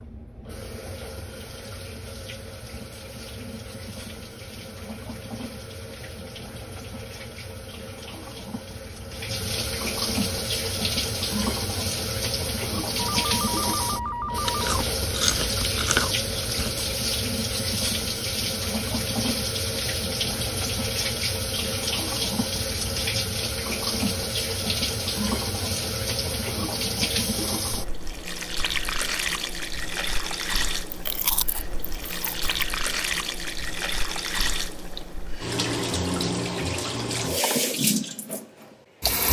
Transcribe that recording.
(no speech)